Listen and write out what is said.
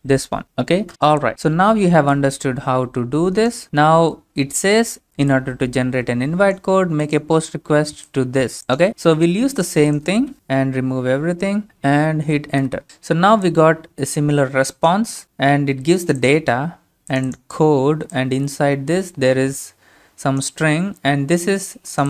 this one. Okay, all right, so now you have understood how to do this. Now it says in order to generate an invite code, make a post request to this. Okay, so we'll use the same thing and remove everything and hit enter. So now we got a similar response and it gives the data and code, and inside this there is some string, and this is some